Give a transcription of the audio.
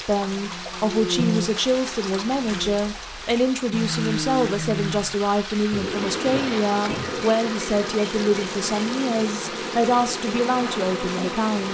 of which he was Chilston was manager, and introducing himself as having just arrived in England from Australia, where he said he had been living for some years, had asked to be allowed to open an account.